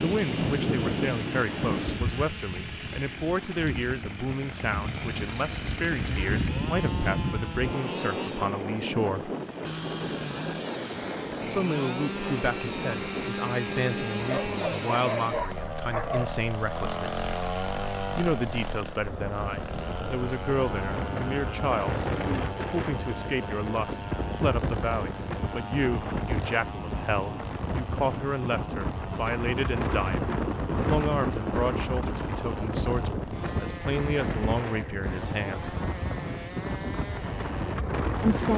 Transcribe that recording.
The wind, to which they were sailing very close, was westerly, and it bore to their ears a booming sound which in less experienced ears might have passed for the breaking of surf upon a lee shore. Suddenly Leloup threw back his head, his eyes dancing and leaping with a wild mockery and a kind of insane recklessness. "You know the details better than I. There was a girl there, a mere child, who, hoping to escape your lust, fled up the valley. But you jackal of hell, you caught her and left her, violated and dying. Long arms and broad shoulders betoken the swordsman, as plainly as the long rapier in his hand."